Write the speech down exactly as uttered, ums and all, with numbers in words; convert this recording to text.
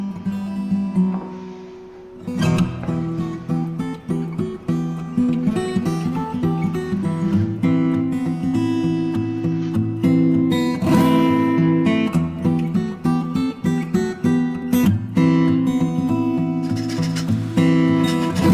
(no speech)